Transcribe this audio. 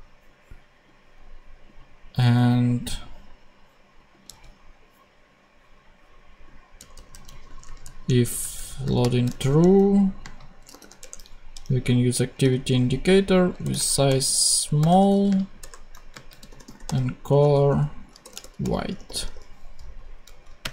And if loading true, we can use activity indicator with size small and color white.